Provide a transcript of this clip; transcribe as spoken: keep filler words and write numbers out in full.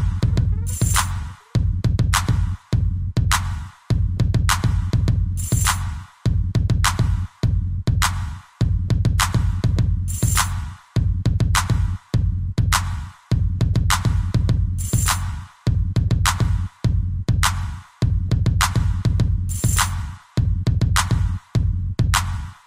(no speech)